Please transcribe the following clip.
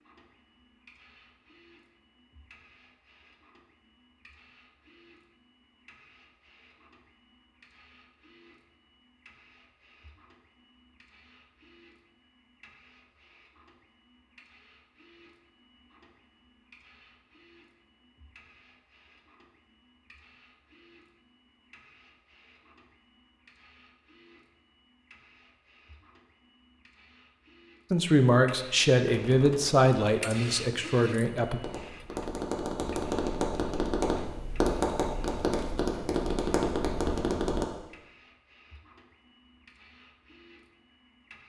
His remarks shed a vivid sidelight on this extraordinary epoch.